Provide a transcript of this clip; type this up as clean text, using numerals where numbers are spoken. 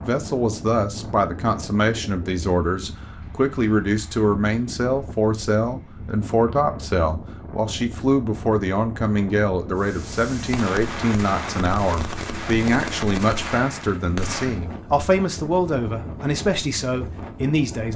Vessel was thus, by the consummation of these orders, quickly reduced to her mainsail, foresail, and foretopsail, while she flew before the oncoming gale at the rate of 17 or 18 knots an hour, being actually much faster than the sea. Are famous the world over, and especially so in these days.